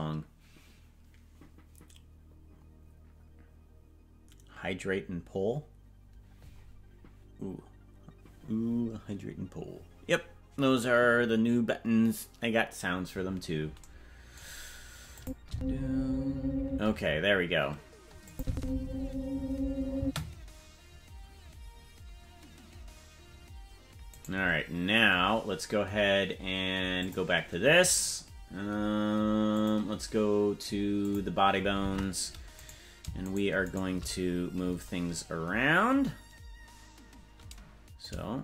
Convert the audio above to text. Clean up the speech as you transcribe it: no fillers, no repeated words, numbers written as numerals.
song. Hydrate and pull. Ooh, hydrate and pull. Yep, those are the new buttons. I got sounds for them too. Okay, there we go. Alright, now let's go ahead and go back to this. Let's go to the body bones. And we are going to move things around. So